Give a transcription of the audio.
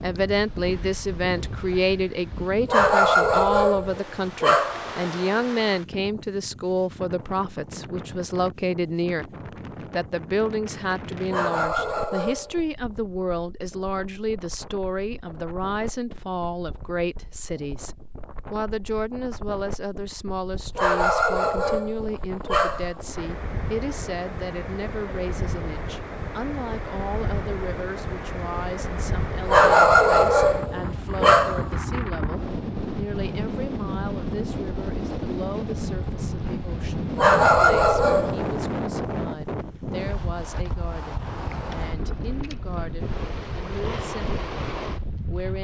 Evidently this event created a great impression all over the country, and young men came to the school for the prophets, which was located near, that the buildings had to be enlarged. The history of the world is largely the story of the rise and fall of great cities. While the Jordan, as well as other smaller streams, flow continually into the Dead Sea, it is said that it never raises an inch. Unlike all other rivers which rise in some elevated place and flow toward the sea level, nearly every mile of this river is below the surface of the ocean. In the place where he was crucified there was a garden, and in the garden a new synagogue, wherein